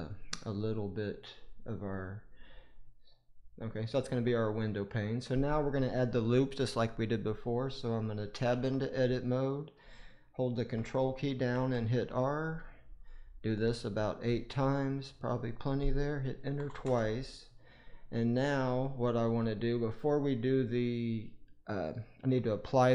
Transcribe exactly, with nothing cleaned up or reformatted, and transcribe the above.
a little bit of our, okay, so that's going to be our window pane. So now we're going to add the loops just like we did before. So I'm going to tab into edit mode, hold the control key down and hit R. Do this about eight times, probably plenty there. Hit enter twice. And now what I want to do before we do the, uh, I need to apply